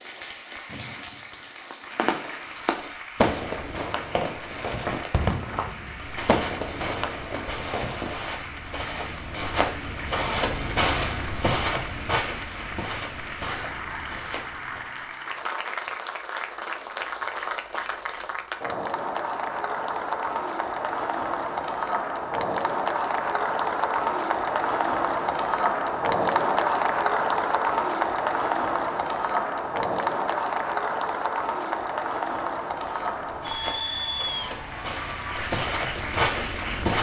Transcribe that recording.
(no speech)